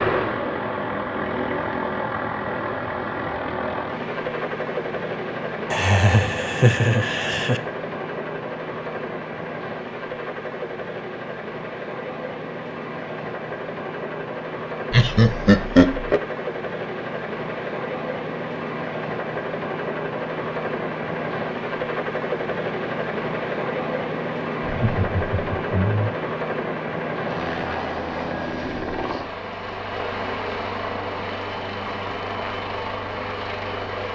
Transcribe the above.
(no speech)